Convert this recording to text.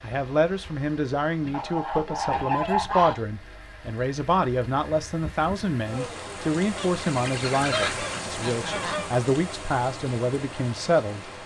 I have letters from him desiring me to equip a supplementary squadron and raise a body of not less than 1,000 men to reinforce him on his arrival. As the weeks passed and the weather became settled,